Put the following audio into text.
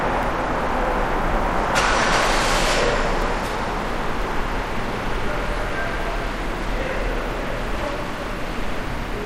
(no speech)